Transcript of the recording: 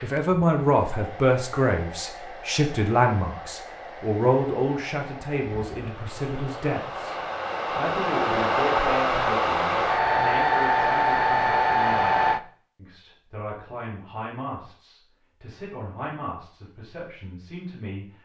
If ever my wrath hath burst graves, shifted landmarks, or rolled old shattered tables into precipitous depths, I believe that I climb high masts. To sit on high masts of perception seemed to me